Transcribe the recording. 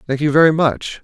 Thank you very much.